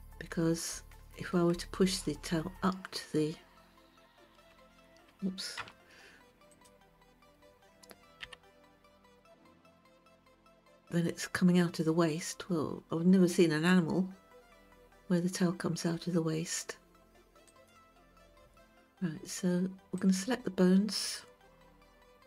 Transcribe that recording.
because if I were to push the tail up to the, oops, then it's coming out of the waist. Well, I've never seen an animal where the tail comes out of the waist. Right, so we're going to select the bones